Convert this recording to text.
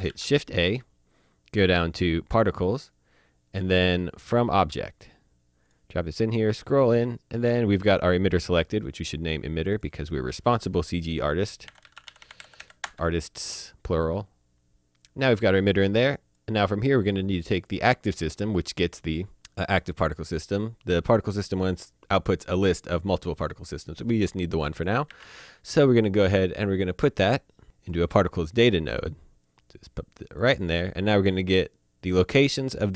hit Shift A, go down to Particles, and then From Object. Drop this in here, scroll in, and then we've got our emitter selected, which we should name emitter because we're responsible CG artist. Artists, plural. Now we've got our emitter in there. And now from here, we're going to need to take the active system, which gets the active particle system. The particle system once outputs a list of multiple particle systems. So we just need the one for now. So we're going to go ahead and we're going to put that into a particles data node. Just put it right in there. And now we're going to get the locations of